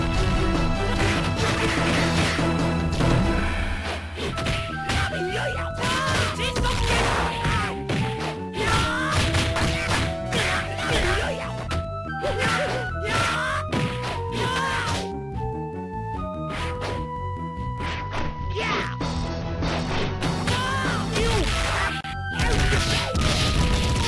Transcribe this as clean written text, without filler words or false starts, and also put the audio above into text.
(no speech)